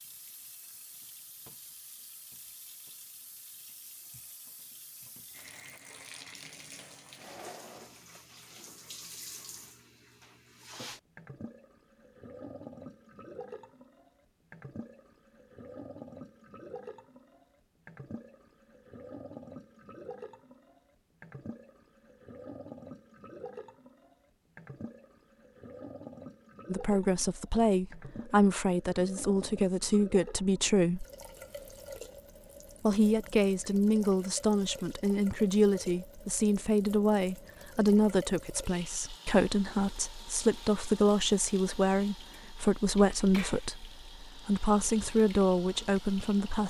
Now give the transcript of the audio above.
The progress of the plague, I'm afraid that it is altogether too good to be true. While he yet gazed in mingled astonishment and incredulity, the scene faded away, and another took its place. Coat and hat slipped off the galoshes he was wearing, for it was wet underfoot, and passing through a door which opened from the passage,